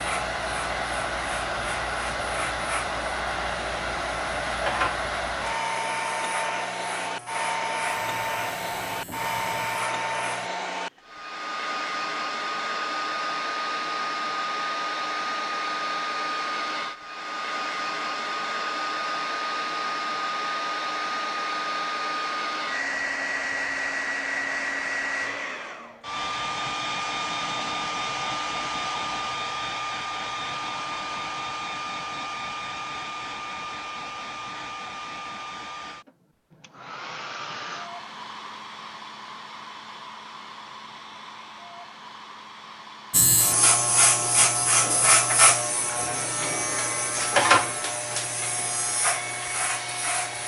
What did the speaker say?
(no speech)